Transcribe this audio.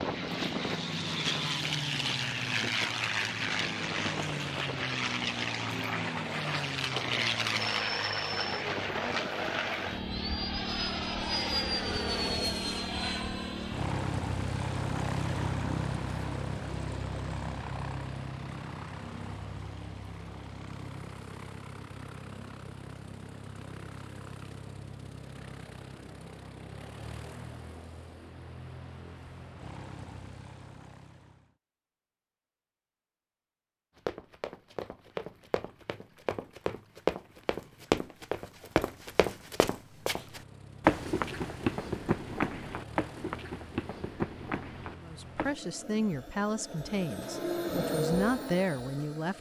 Precious thing your palace contains, which was not there when you left